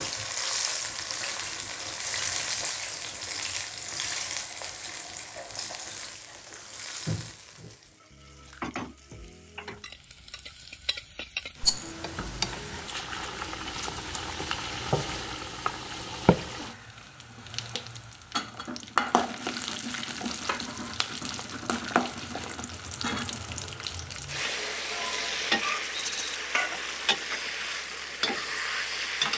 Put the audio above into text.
(no speech)